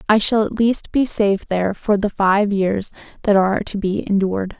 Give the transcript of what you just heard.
I shall at least be safe there for the 5 years that are to be endured.